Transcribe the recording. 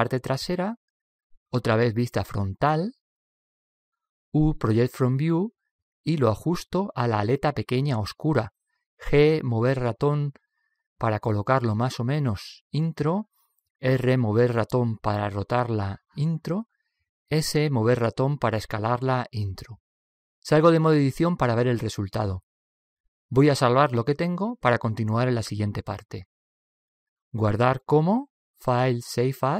parte trasera, otra vez vista frontal, Project from View y lo ajusto a la aleta pequeña oscura, G, mover ratón para colocarlo más o menos intro, R, mover ratón para rotarla intro, S, mover ratón para escalarla intro. Salgo de modo edición para ver el resultado. Voy a salvar lo que tengo para continuar en la siguiente parte. Guardar como, File, Save As.